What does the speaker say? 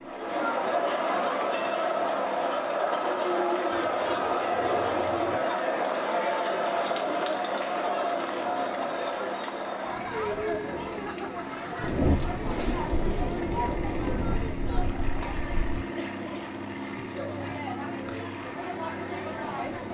(no speech)